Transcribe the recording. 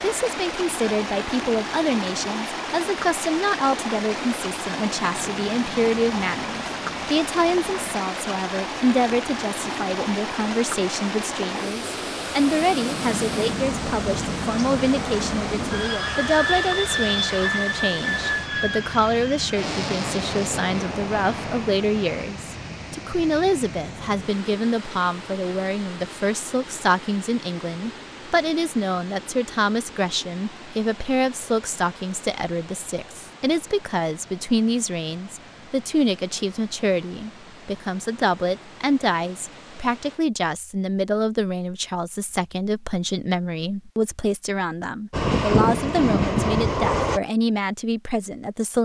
This has been considered by people of other nations as a custom not altogether consistent with chastity and purity of manners. The Italians themselves, however, endeavor to justify it in their conversations with strangers, and Baretti has of late years published a formal vindication of Rutilio. The doublet of this reign shows no change, but the collar of the shirt begins to show signs of the ruff of later years. To Queen Elizabeth has been given the palm for the wearing of the first silk stockings in England, but it is known that Sir Thomas Gresham gave a pair of silk stockings to Edward VI. It is because, between these reigns, the tunic achieves maturity, becomes a doublet, and dies, practically just in the middle of the reign of Charles II of pungent memory, was placed around them. The laws of the Romans made it death for any man to be present at the